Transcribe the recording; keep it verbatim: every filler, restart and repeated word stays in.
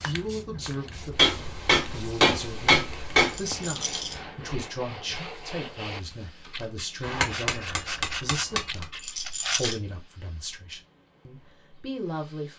You will have observed that you will observe now this knot, which was drawn tight round his neck by the string of his underwear, is a slip knot, holding it up for demonstration. Be lovely,